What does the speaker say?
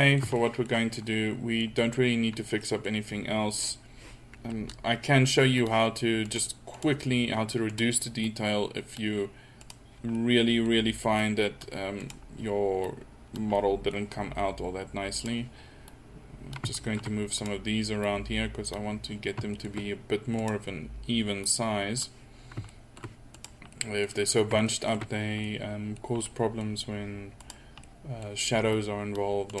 For what we're going to do, we don't really need to fix up anything else. I can show you how to reduce the detail if you really find that your model didn't come out all that nicely. I'm just going to move some of these around here because I want to get them to be a bit more of an even size. If they're so bunched up, they cause problems when shadows are involved